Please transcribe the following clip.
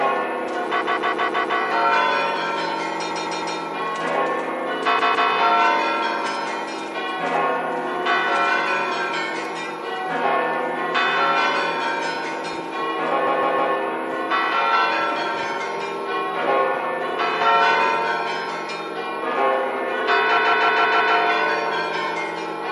(no speech)